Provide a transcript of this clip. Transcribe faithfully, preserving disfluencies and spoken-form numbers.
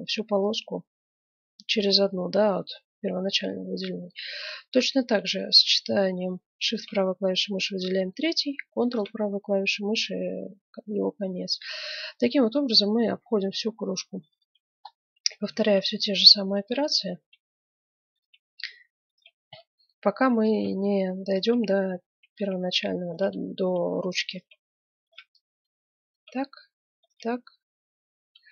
всю полоску через одну, да, от первоначально выделенной. Точно так же сочетанием Shift правой клавишей мыши выделяем третий, Ctrl правой клавишей мыши его конец. Таким вот образом мы обходим всю кружку, повторяя все те же самые операции, пока мы не дойдем до первоначального, да, до ручки. Так, так.